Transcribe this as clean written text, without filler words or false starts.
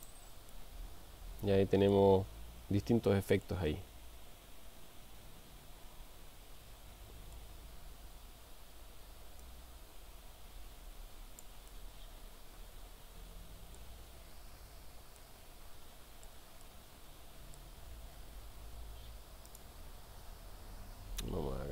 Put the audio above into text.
Y ahí tenemos distintos efectos ahí.